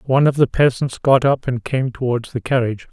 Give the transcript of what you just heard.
One of the peasants got up and came towards the carriage.